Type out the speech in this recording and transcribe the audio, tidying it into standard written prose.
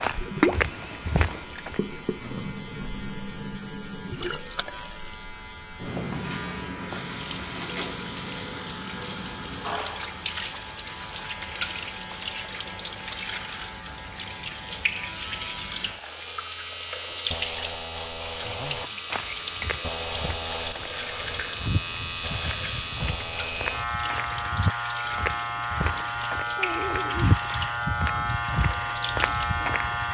(no speech)